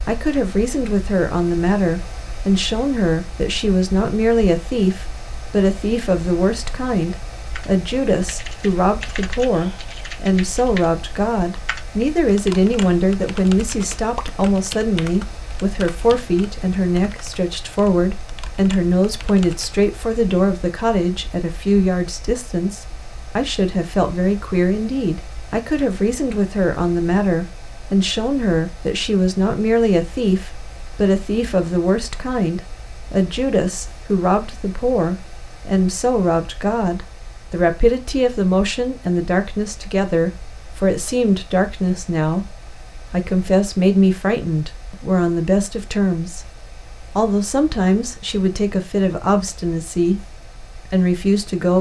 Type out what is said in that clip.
I could have reasoned with her on the matter, and shown her that she was not merely a thief, but a thief of the worst kind, a Judas who robbed the poor, and so robbed God. Neither is it any wonder that when Missy stopped almost suddenly, with her forefeet and her neck stretched forward, and her nose pointed straight for the door of the cottage at a few yards' distance, I should have felt very queer indeed. I could have reasoned with her on the matter, and shown her that she was not merely a thief, but a thief of the worst kind, a Judas who robbed the poor, and so robbed God. The rapidity of the motion and the darkness together, for it seemed darkness now, I confess made me frightened, were on the best of terms. Although sometimes she would take a fit of obstinacy, and refuse to go